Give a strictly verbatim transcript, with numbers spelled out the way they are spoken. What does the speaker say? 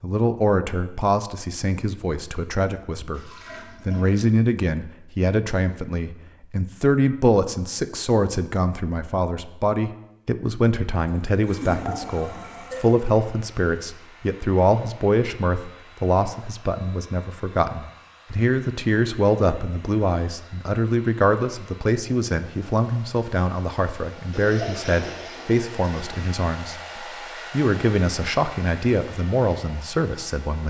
The little orator paused as he sank his voice to a tragic whisper. Then, raising it again, he added triumphantly, "And thirty bullets and six swords had gone through my father's body." It was winter time, and Teddy was back at school, full of health and spirits, yet through all his boyish mirth the loss of his button was never forgotten. And here the tears welled up in the blue eyes, and utterly regardless of the place he was in, he flung himself down on the hearthrug and buried his head, face foremost, in his arms. "You are giving us a shocking idea of the morals in the service," said one lady.